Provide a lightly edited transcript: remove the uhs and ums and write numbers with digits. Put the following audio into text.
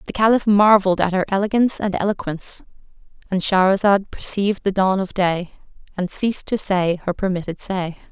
The Caliph marvelled at her elegance and eloquence, and Shahrazad perceived the dawn of day, and ceased to say her permitted say.